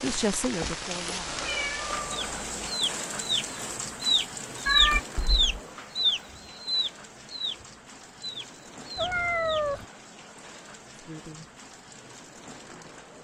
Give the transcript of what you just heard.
Let's just see her before long. Sweetie.